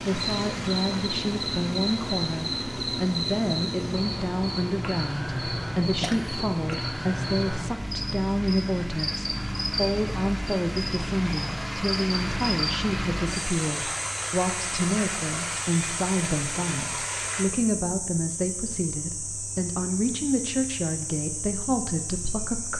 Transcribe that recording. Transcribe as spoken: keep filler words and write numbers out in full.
They saw it drag the sheep from one corner, and then it went down underground, and the sheep followed as though sucked down in a vortex, fold on fold it descended, till the entire sheep had disappeared, walked to Nerissa and spied them fast, looking about them as they proceeded, and on reaching the churchyard gate they halted to pluck up